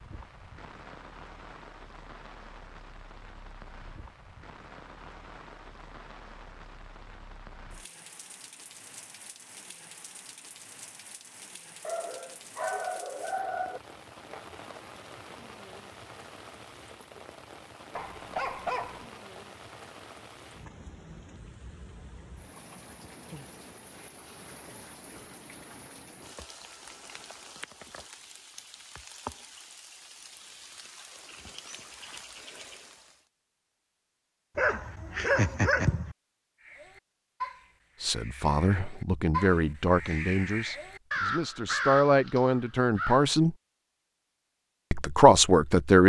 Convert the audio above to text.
said Father, looking very dark and dangerous. Is Mr. Starlight going to turn parson? The crosswork that there